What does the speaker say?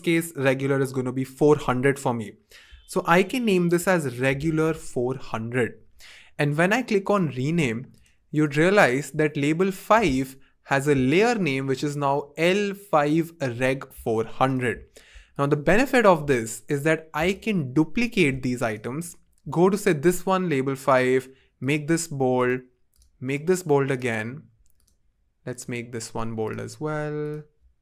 case, regular is going to be 400 for me. So I can name this as regular 400. And when I click on rename, you'd realize that label 5 has a layer name which is now L5 Reg 400. Now the benefit of this is that I can duplicate these items, go to say this one label 5, make this bold again. Let's make this one bold as well.